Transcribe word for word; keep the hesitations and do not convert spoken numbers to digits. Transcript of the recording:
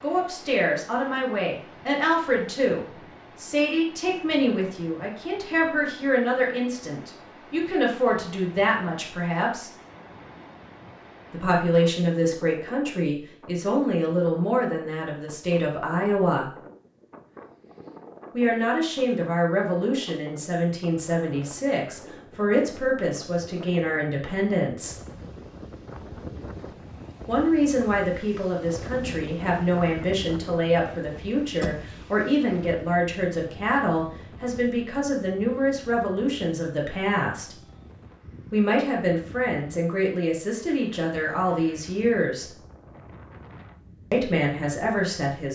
Go upstairs, out of my way. And Alfred, too. Sadie, take Minnie with you. I can't have her here another instant. You can afford to do that much, perhaps. The population of this great country is only a little more than that of the state of Iowa. We are not ashamed of our revolution in seventeen seventy-six, for its purpose was to gain our independence. One reason why the people of this country have no ambition to lay up for the future or even get large herds of cattle has been because of the numerous revolutions of the past. We might have been friends and greatly assisted each other all these years. No white man has ever set his